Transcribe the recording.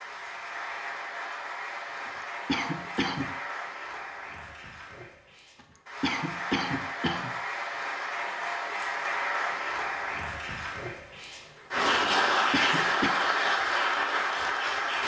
(no speech)